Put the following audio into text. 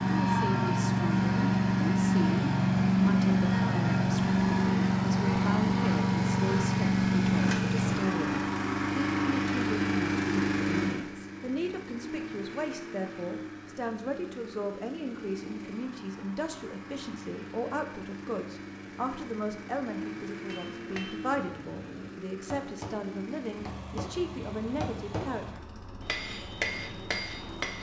Waste, therefore, stands ready to absorb any increase in the community's industrial efficiency or output of goods after the most elementary physical wants have been provided for. The accepted standard of living is chiefly of a negative character.